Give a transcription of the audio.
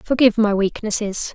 Forgive my weaknesses.